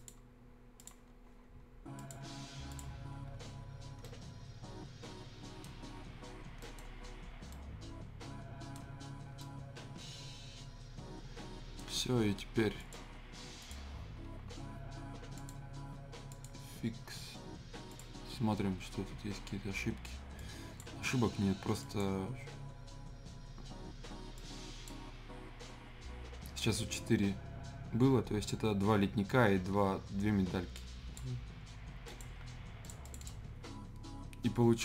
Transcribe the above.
Все, и теперь фикс. Смотрим, что тут есть какие-то ошибки. Ошибок нет, просто сейчас вот 4 было, то есть это 2 ледника и 2 медальки. И получается